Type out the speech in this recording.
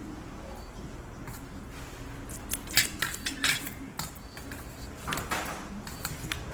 (no speech)